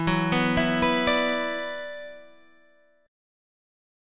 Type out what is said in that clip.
(no speech)